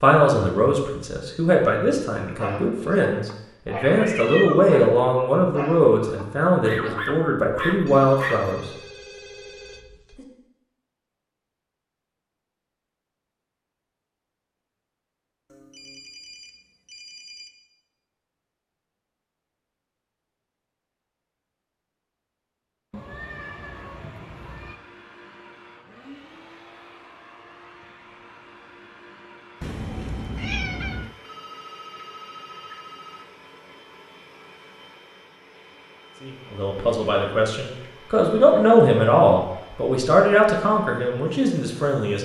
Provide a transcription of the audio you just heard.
Files and the Rose Princess, who had by this time become good friends, advanced a little way along one of the roads and found that it was bordered by pretty wild flowers. A little puzzled by the question, because we don't know him at all, but we started out to conquer him, which isn't as friendly as